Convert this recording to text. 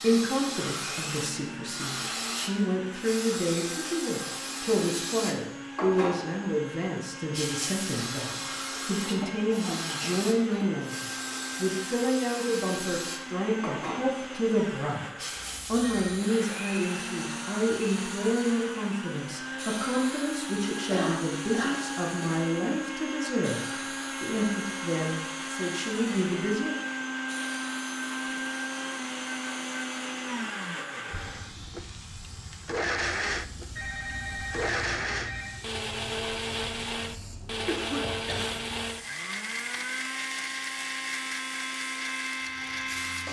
In confidence of this secrecy, she went through the day pretty till the squire, who was now advanced into the second vault, who contained his joining land, with filling out her bumper, drank a health to the bride. On my knees I entreat, I implore your confidence, a confidence which it shall be the business of my life to deserve. Then, said she, do the business.